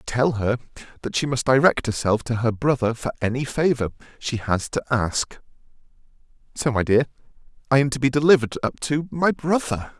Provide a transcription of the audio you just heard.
Tell her that she must direct herself to her brother for any favour she has to ask. So, my dear, I am to be delivered up to my brother.